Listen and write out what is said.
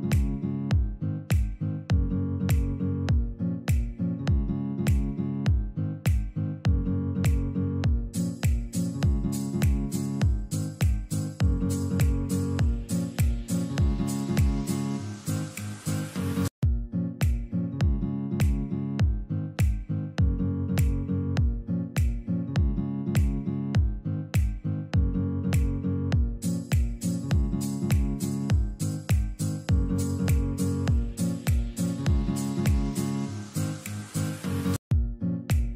(no speech)